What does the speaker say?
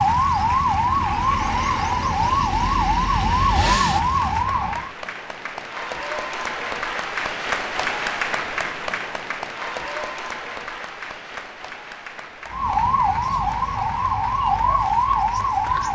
(no speech)